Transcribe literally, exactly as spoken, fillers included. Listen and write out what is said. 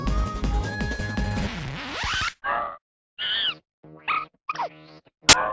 (no speech)